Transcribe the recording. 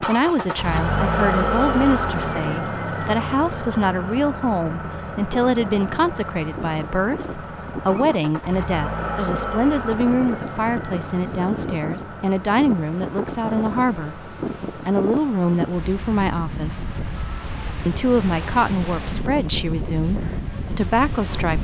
When I was a child I heard an old minister say that a house was not a real home until it had been consecrated by a birth, a wedding, and a death. There's a splendid living room with a fireplace in it downstairs, and a dining room that looks out on the harbor, and a little room that will do for my office, and 2 of my cotton warp spreads," she resumed. "A tobacco stripe